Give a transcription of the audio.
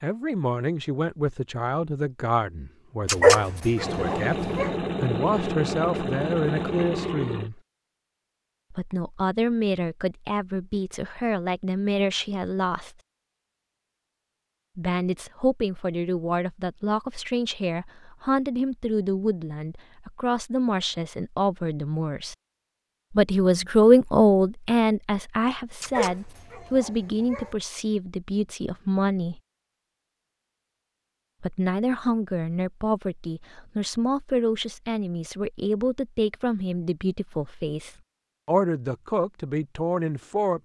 Every morning she went with the child to the garden, where the wild beasts were kept, and washed herself there in a clear stream. But no other mirror could ever be to her like the mirror she had lost. Bandits, hoping for the reward of that lock of strange hair, hunted him through the woodland, across the marshes, and over the moors. But he was growing old, and, as I have said, he was beginning to perceive the beauty of money. But neither hunger, nor poverty, nor small ferocious enemies were able to take from him the beautiful face. Ordered the cook to be torn in 4